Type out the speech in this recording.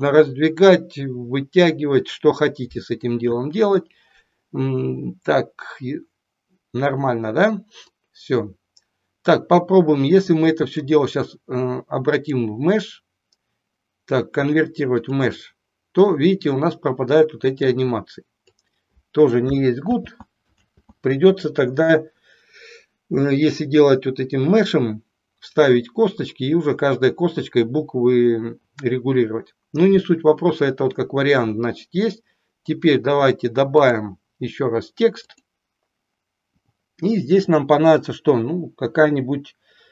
раздвигать, вытягивать, что хотите с этим делом делать. Так, нормально, да? Все. Так, попробуем, если мы это все дело сейчас обратим в Mesh, так, конвертировать в Mesh, то, видите, у нас пропадают вот эти анимации. Тоже не есть good. Придется тогда, если делать вот этим мешем, вставить косточки и уже каждой косточкой буквы регулировать. Ну, не суть вопроса, это вот как вариант, значит, есть. Теперь давайте добавим еще раз текст. И здесь нам понадобится что? Ну, какая-нибудь